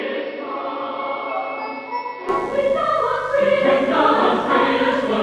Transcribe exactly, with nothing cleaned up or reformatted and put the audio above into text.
(no speech)